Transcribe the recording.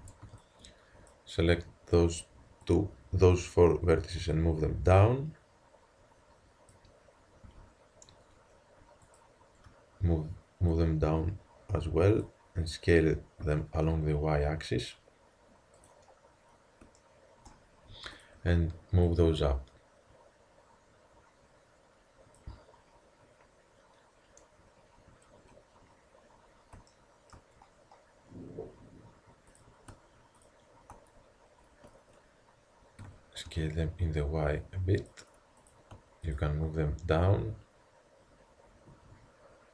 Select those 4 vertices and move them down. Move them down as well and scale them along the y-axis and move those up. Scale them in the Y a bit. You can move them down